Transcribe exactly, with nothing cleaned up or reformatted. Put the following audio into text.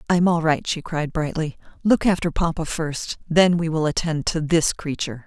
"I'm all right," she cried brightly. "Look after Papa first, then we will attend to this creature."